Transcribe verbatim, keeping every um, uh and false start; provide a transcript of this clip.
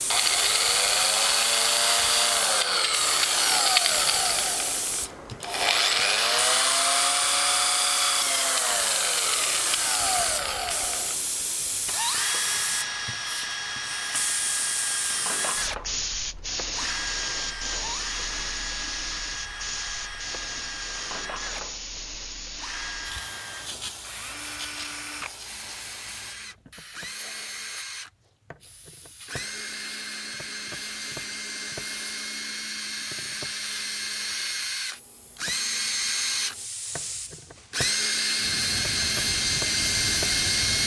(no speech)